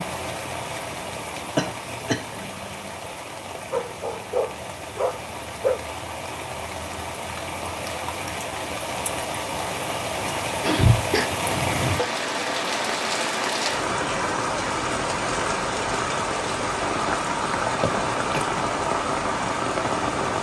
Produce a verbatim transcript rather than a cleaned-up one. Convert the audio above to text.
(no speech)